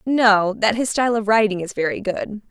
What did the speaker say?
No, that his style of writing is very good.